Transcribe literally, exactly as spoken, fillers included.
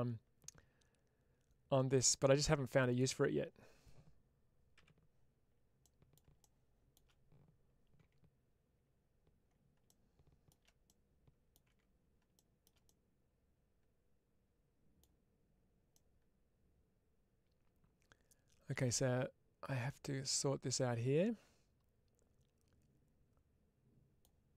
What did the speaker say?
um, on this, but I just haven't found a use for it yet. Okay, so I have to sort this out here.